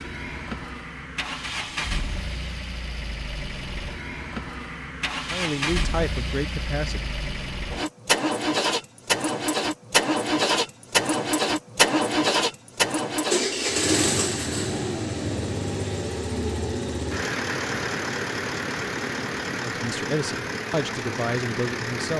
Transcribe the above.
Finally, new type of great capacity. Mr. Edison obliged to devise and build it himself.